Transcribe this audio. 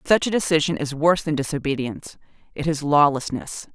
Such a decision is worse than disobedience. It is lawlessness.